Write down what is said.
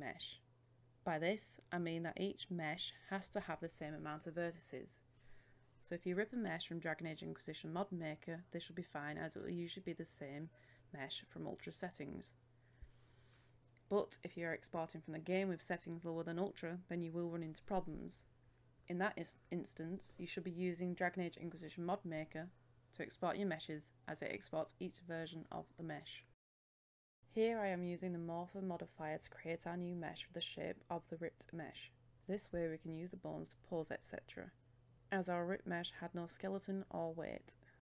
mesh. By this, I mean that each mesh has to have the same amount of vertices. So if you rip a mesh from Dragon Age Inquisition Mod Maker, this will be fine, as it will usually be the same mesh from Ultra settings. But if you are exporting from the game with settings lower than Ultra, then you will run into problems. In that instance, you should be using Dragon Age Inquisition Mod Maker to export your meshes, as it exports each version of the mesh. Here I am using the Morpher modifier to create our new mesh with the shape of the ripped mesh. This way we can use the bones to pose, etc., as our ripped mesh had no skeleton or weight.